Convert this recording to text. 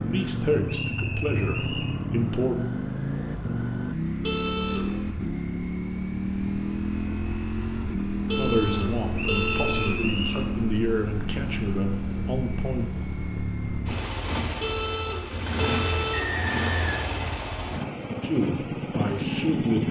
These texts took a pleasure in torment. Others mocked and tossing reeds up in the air and catching them on point. I shoot with